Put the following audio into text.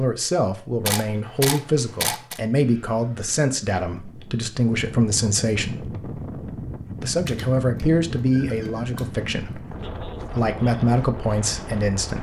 itself will remain wholly physical and may be called the sense datum to distinguish it from the sensation. The subject, however, appears to be a logical fiction, like mathematical points and instants.